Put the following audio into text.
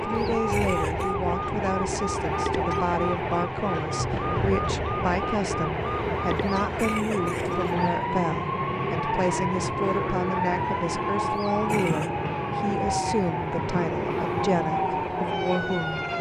3 days later, he walked without assistance to the body of Barconas, which, by custom, had not been moved from where it fell, and placing his foot upon the neck of his erstwhile ruler, he assumed the title of Janak of Warhum.